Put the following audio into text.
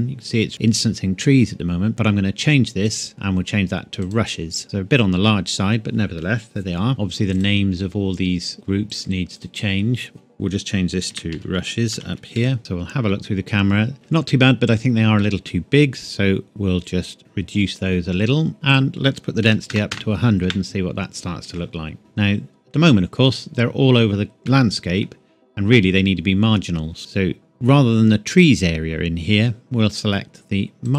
You can see it's instancing trees at the moment, but I'm going to change this and we'll change that to rushes. So a bit on the large side, but nevertheless, there they are. Obviously the names of all these groups needs to change. We'll just change this to rushes up here. So we'll have a look through the camera. Not too bad, but I think they are a little too big. So we'll just reduce those a little. And let's put the density up to 100 and see what that starts to look like. Now, at the moment, of course, they're all over the landscape and really they need to be marginals. So rather than the trees area in here, we'll select the